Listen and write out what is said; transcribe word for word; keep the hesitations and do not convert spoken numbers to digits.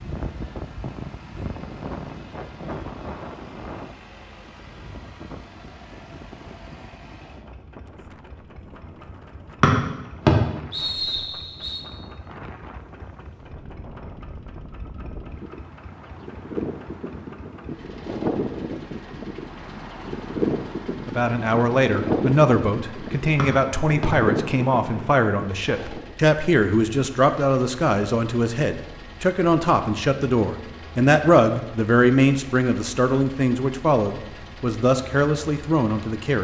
About an hour later, another boat, containing about twenty pirates, came off and fired on the ship. Chap here who has just dropped out of the skies onto his head, took it on top and shut the door, and that rug, the very mainspring of the startling things which followed, was thus carelessly thrown onto the carriage.